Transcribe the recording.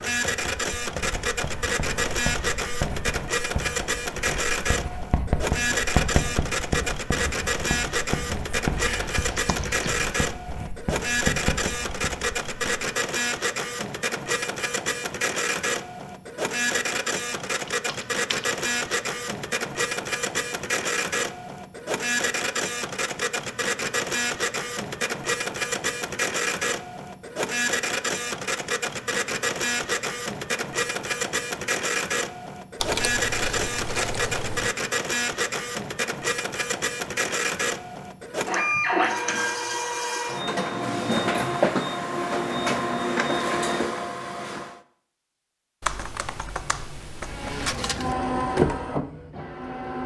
(no speech)